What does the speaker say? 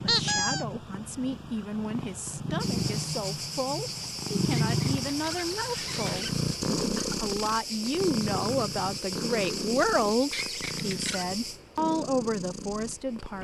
A shadow hunts me even when his stomach is so full he cannot eat another mouthful. A lot you know about the great world, he said. All over the forested park